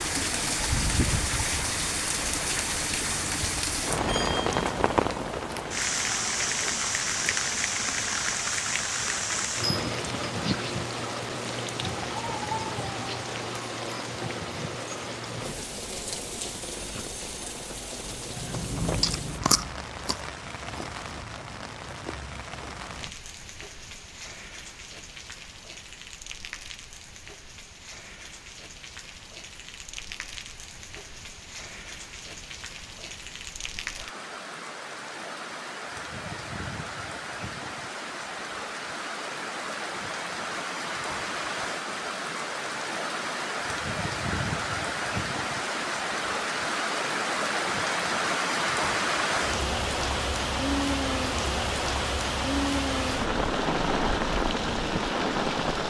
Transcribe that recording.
(no speech)